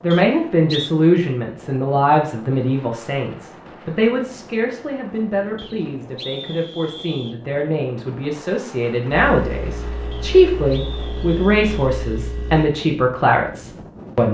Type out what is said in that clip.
There may have been disillusionments in the lives of the medieval saints, but they would scarcely have been better pleased if they could have foreseen that their names would be associated nowadays, chiefly with racehorses and the cheaper clarets.